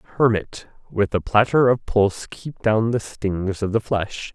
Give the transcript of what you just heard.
Hermit, with a platter of pulse keep down the stings of the flesh.